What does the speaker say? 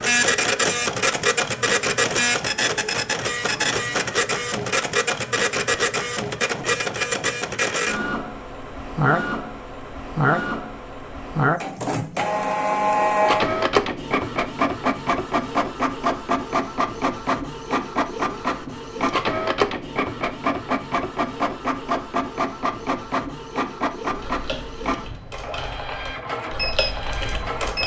(no speech)